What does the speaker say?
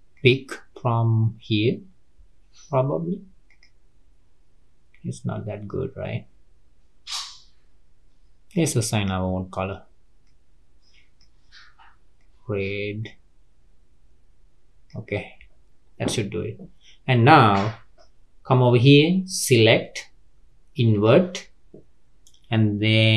pick from here. Probably it's not that good, right? Let's assign our own color. Red. Okay, that should do it. And now come over here, select, invert, and then